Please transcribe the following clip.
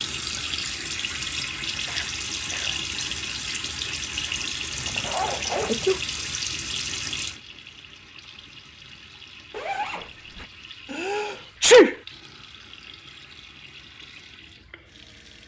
Itu. Shit!